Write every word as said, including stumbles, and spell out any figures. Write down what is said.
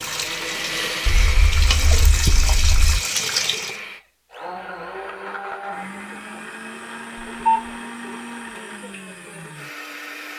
(no speech)